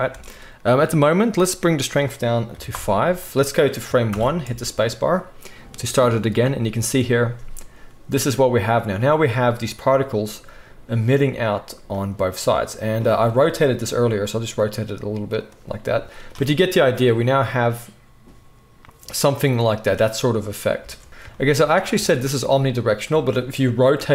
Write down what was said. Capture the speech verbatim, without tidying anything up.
right? Um, at the moment, let's bring the strength down to five. Let's go to frame one, hit the spacebar to start it again. And you can see here, this is what we have now. Now we have these particles emitting out on both sides. And uh, I rotated this earlier, so I'll just rotate it a little bit like that. But you get the idea. We now have something like that, that sort of effect. Okay, so I actually said this is omnidirectional, but if you rotate